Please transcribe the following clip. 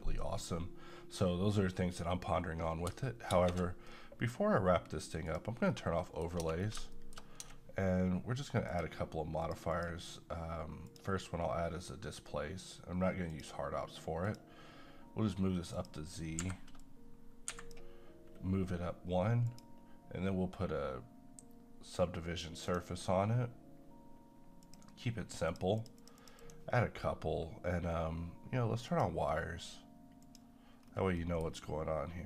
really awesome. So those are things that I'm pondering on with it. However, before I wrap this thing up, I'm going to turn off overlays, and we're just going to add a couple of modifiers. First one I'll add is a displace. I'm not going to use hard ops for it. We'll just move this up to Z, move it up 1, and then we'll put a subdivision surface on it. Keep it simple. Add a couple, and you know, let's turn on wires. That way you know what's going on here.